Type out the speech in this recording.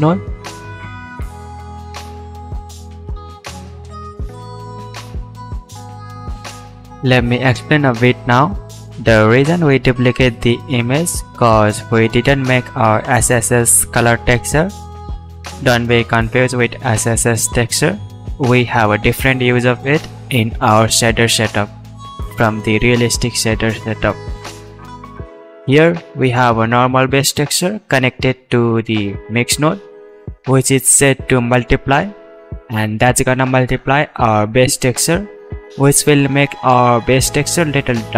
0. Let me explain a bit now. The reason we duplicate the image cause we didn't make our SSS color texture. Don't be confused with SSS texture. We have a different use of it in our shader setup from the realistic shader setup. Here we have a normal base texture connected to the mix node, which is set to multiply, and that's gonna multiply our base texture, which will make our base texture little